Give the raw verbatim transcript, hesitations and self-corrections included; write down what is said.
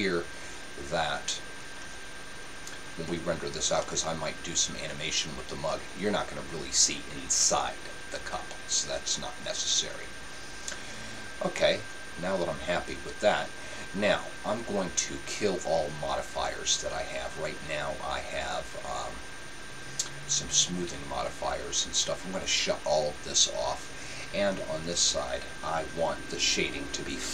here that when we render this out, because I might do some animation with the mug, you're not going to really see inside the cup, so that's not necessary. Okay, now that I'm happy with that, now I'm going to kill all modifiers that I have. Right now I have um, some smoothing modifiers and stuff. I'm going to shut all of this off, and on this side I want the shading to be